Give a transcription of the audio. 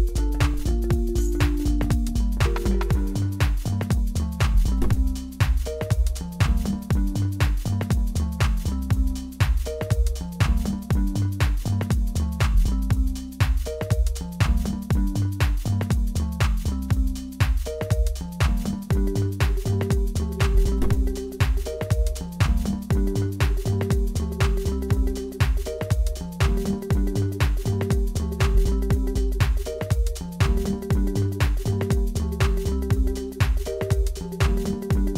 (no speech)